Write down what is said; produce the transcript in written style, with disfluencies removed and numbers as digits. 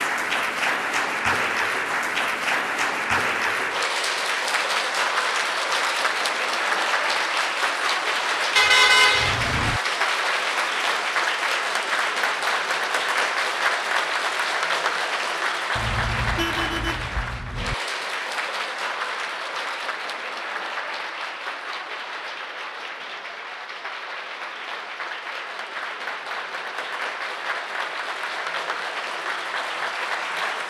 (no speech)